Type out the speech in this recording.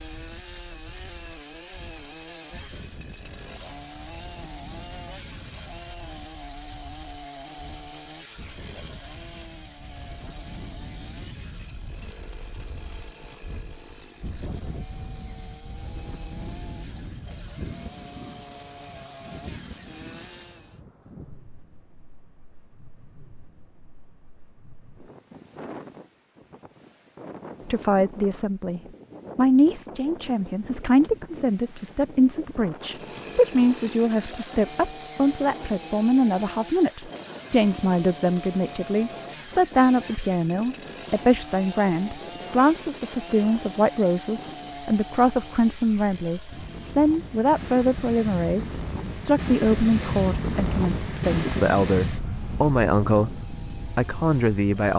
To fire the assembly. My niece, Jane Champion, has kindly consented to step into the breach, which means that you will have to step up onto that platform in another half-minute. Jane smiled at them good-naturedly, sat down at the piano, a Bechstein grand, glanced at the festoons of white roses and the cross of crimson ramblers, then, without further preliminaries, struck the opening chord and commenced to sing. The elder: O my uncle, I conjure thee by